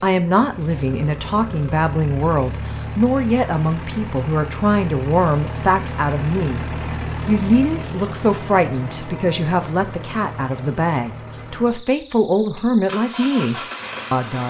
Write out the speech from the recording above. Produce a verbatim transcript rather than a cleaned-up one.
I am not living in a talking, babbling world, nor yet among people who are trying to worm facts out of me. You needn't look so frightened because you have let the cat out of the bag to a faithful old hermit like me. Dot, dot.